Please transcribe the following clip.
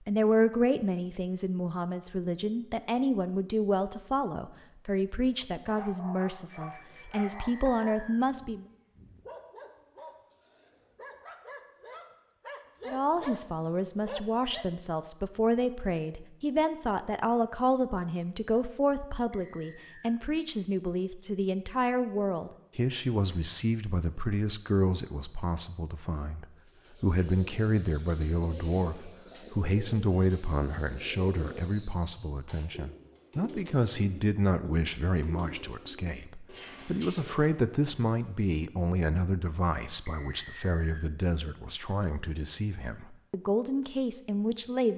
And there were a great many things in Muhammad's religion that anyone would do well to follow, for he preached that God was merciful, and his people on earth must be. But all his followers must wash themselves before they prayed. He then thought that Allah called upon him to go forth publicly and preach his new belief to the entire world. Here she was received by the prettiest girls it was possible to find, who had been carried there by the yellow dwarf, who hastened to wait upon her and showed her every possible attention. Not because he did not wish very much to escape, but he was afraid that this might be only another device by which the fairy of the desert was trying to deceive him. The golden case in which lay